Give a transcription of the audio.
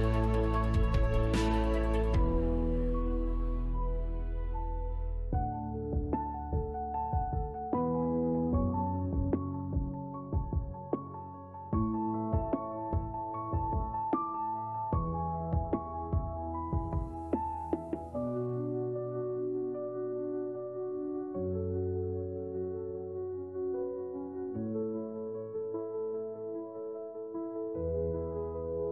(no speech)